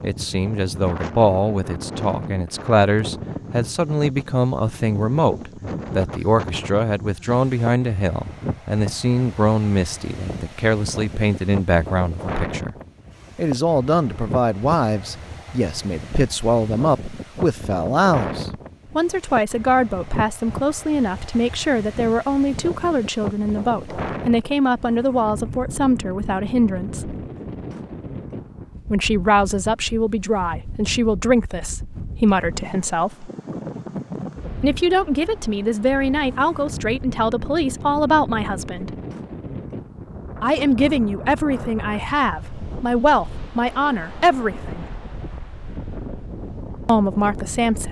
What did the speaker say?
It seemed as though the ball, with its talk and its clatters, had suddenly become a thing remote, that the orchestra had withdrawn behind a hill, and the scene grown misty like the carelessly painted-in background of a picture. It is all done to provide wives. Yes, may the pit swallow them up with foul owls. Once or twice a guard boat passed them closely enough to make sure that there were only 2 colored children in the boat, and they came up under the walls of Fort Sumter without a hindrance. "When she rouses up, she will be dry, and she will drink this," he muttered to himself. "And if you don't give it to me this very night, I'll go straight and tell the police all about my husband. I am giving you everything I have, my wealth, my honor, everything." Home of Martha Sampson,